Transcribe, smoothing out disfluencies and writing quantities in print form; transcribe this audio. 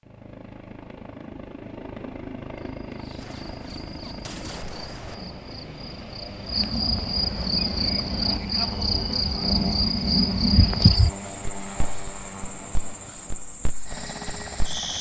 (no speech)